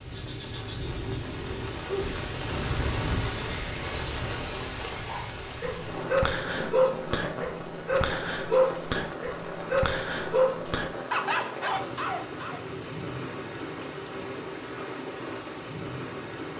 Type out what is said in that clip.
(no speech)